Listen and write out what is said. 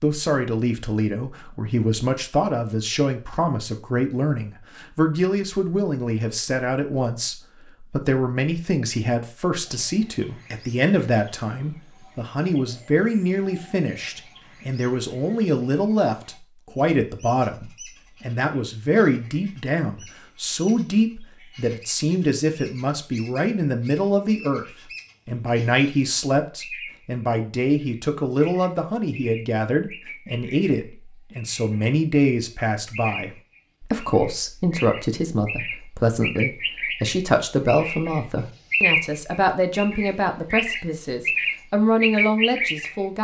Though sorry to leave Toledo, where he was much thought of as showing promise of great learning, Virgilius would willingly have set out at once; but there were many things he had first to see to. At the end of that time the honey was very nearly finished, and there was only a little left, quite at the bottom, and that was very deep down, so deep that it seemed as if it must be right in the middle of the earth. And by night he slept, and by day he took a little of the honey he had gathered and ate it, and so many days passed by. "Of course," interrupted his mother pleasantly, as she touched the bell for Martha, "at us about their jumping about the precipices and running along ledges full